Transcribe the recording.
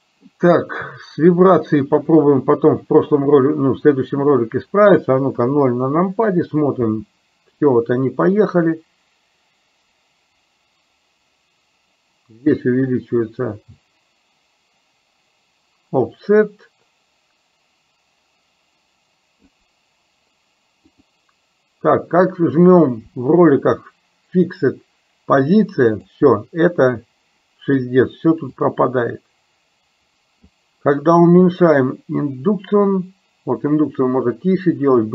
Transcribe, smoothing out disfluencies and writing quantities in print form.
Так, с вибрацией попробуем потом в прошлом ролике, в следующем ролике справиться. А ну-ка, 0 на нампаде, смотрим. Все, вот они поехали. Здесь увеличивается offset. Так, как жмем в роликах Fixed позиция, все, это шиздец, все тут пропадает. Когда уменьшаем индукцию, вот индукцию можно тише делать,